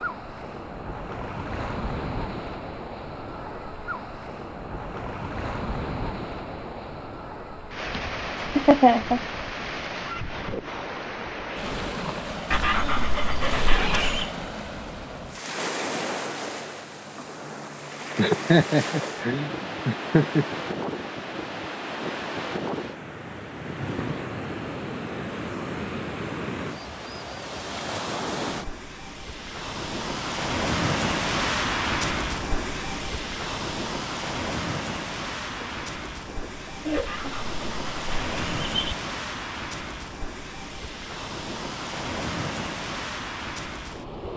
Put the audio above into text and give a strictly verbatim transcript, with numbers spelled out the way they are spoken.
(no speech)